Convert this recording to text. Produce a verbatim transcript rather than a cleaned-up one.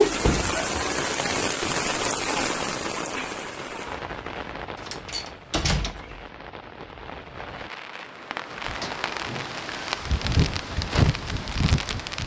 (no speech)